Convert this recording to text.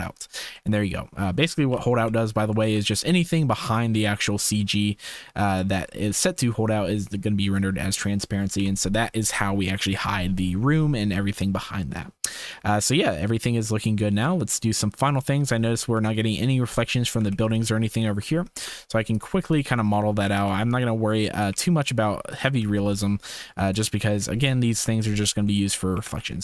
out. And there you go. Basically what holdout does, by the way, is just anything behind the actual CG that is set to holdout is going to be rendered as transparency. And so that is how we actually hide the room and everything behind that. So yeah, everything is looking good now. Let's do some final things. I notice we're not getting any reflections from the buildings or anything over here, so I can quickly kind of model that out. I'm not going to worry too much about heavy realism, just because again, these things are just going to be used for reflections.